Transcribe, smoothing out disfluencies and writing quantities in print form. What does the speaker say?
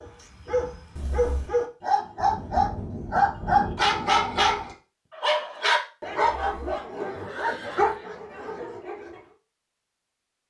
(no speech)